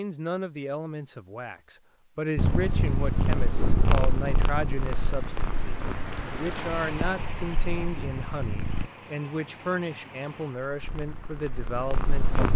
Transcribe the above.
contains none of the elements of wax, but is rich in what chemists call nitrogenous substances, which are not contained in honey, and which furnish ample nourishment for the development of